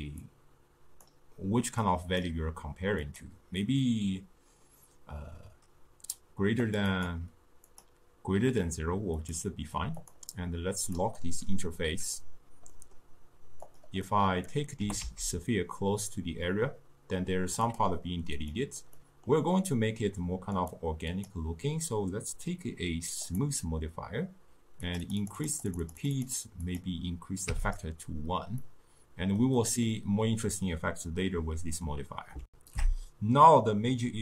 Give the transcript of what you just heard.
which kind of value you're comparing to. Maybe greater than 0 will just be fine. And let's lock this interface. If I take this sphere close to the area, then there's some part being deleted. We're going to make it more kind of organic looking. So let's take a smooth modifier and increase the repeats, maybe increase the factor to 1. And we will see more interesting effects later with this modifier. Now the major